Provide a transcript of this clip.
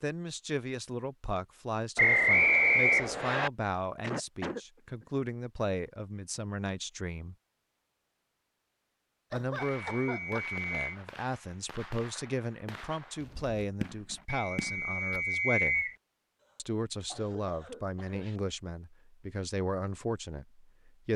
Then mischievous little Puck flies to the front, makes his final bow and speech, concluding the play of Midsummer Night's Dream. A number of rude working men of Athens propose to give an impromptu play in the Duke's palace in honor of his wedding. Stuarts are still loved by many Englishmen because they were unfortunate.